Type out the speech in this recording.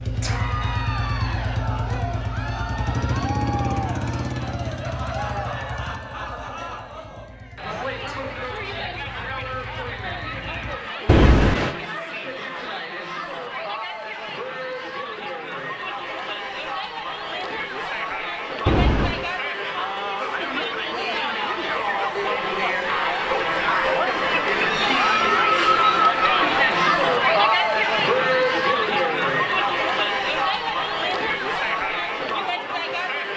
(no speech)